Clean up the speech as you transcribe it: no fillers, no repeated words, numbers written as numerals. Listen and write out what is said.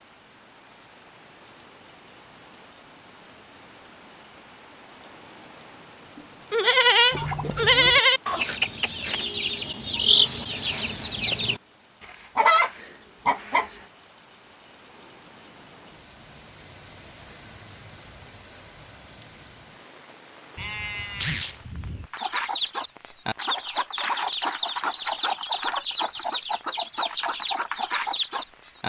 (no speech)